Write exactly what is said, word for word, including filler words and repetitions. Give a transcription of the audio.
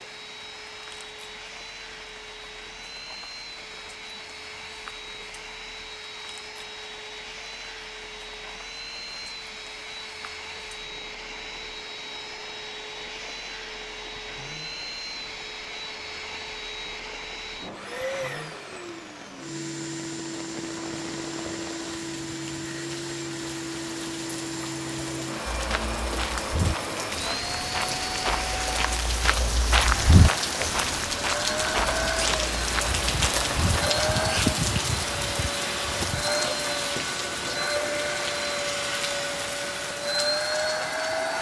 (no speech)